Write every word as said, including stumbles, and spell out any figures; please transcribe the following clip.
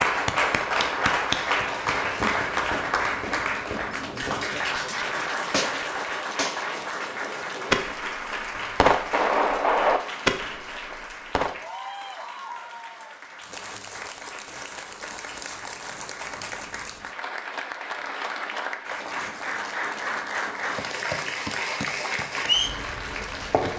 (no speech)